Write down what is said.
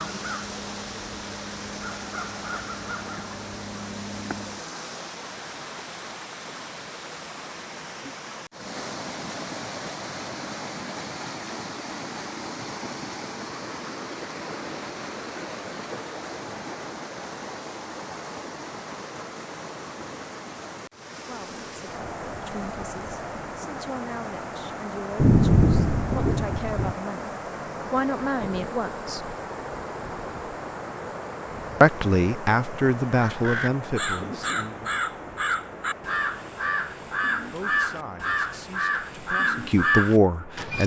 Wow, that's a dream pieces. Since you're now rich and your own riches, not that I care about the money, why not marry me at once? Directly after the Battle of Amphipolis, both sides ceased to prosecute the war, and